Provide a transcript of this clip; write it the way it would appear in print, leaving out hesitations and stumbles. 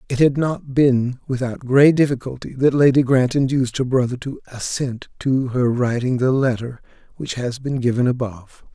It had not been without great difficulty that Lady Grant induced her brother to assent to her writing the letter which has been given above.